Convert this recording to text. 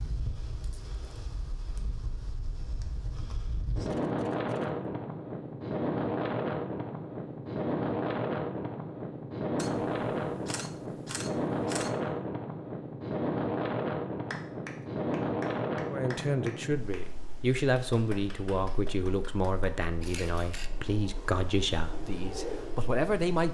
It should be. You should have somebody to walk with you who looks more of a dandy than I. Please, God, you shall. These. But whatever they might